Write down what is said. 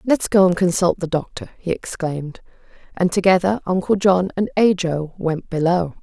"Let's go and consult the doctor," he exclaimed, and together Uncle John and Ajo went below.